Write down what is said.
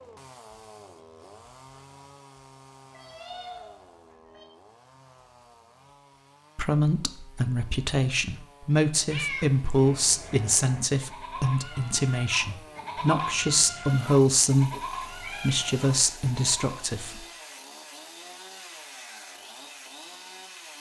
Temperament and reputation. Motive, impulse, incentive and intimation. Noxious, unwholesome, mischievous and destructive.